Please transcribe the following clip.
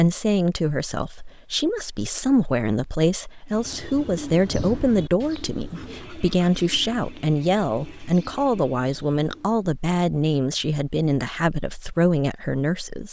and saying to herself, "She must be somewhere in the place, else who was there to open the door to me?" began to shout and yell and call the wise woman all the bad names she had been in the habit of throwing at her nurses.